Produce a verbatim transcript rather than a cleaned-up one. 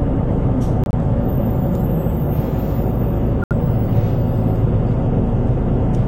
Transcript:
(no speech)